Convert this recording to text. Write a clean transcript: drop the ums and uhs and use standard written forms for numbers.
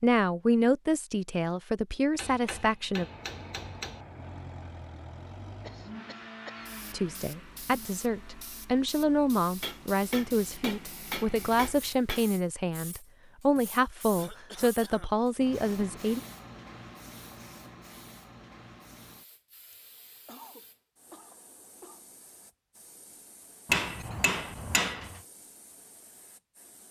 Now, we note this detail for the pure satisfaction of Tuesday. At dessert, M. Gillenormand, rising to his feet, with a glass of champagne in his hand, only half full, so that the palsy of his 80